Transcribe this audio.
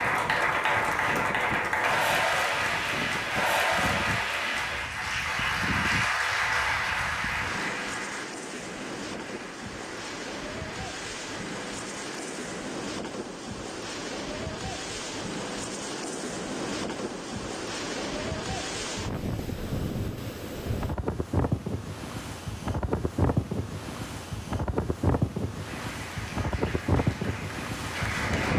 (no speech)